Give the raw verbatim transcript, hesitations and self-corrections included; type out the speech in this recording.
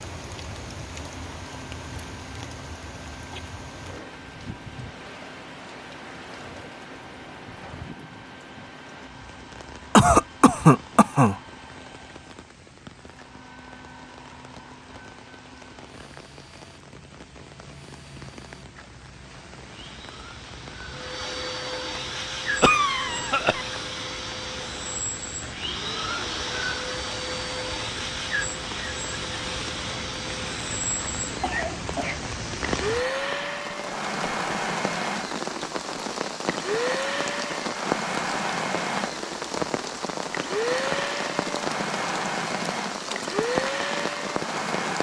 (no speech)